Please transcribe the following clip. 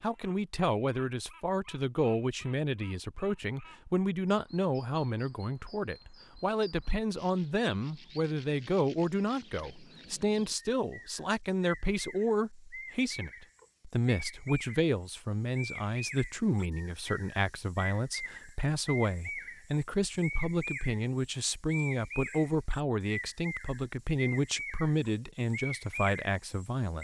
How can we tell whether it is far to the goal which humanity is approaching when we do not know how men are going toward it, while it depends on them whether they go or do not go, stand still, slacken their pace, or hasten it? The mist which veils from men's eyes the true meaning of certain acts of violence pass away, and the Christian public opinion which is springing up would overpower the extinct public opinion which permitted and justified acts of violence.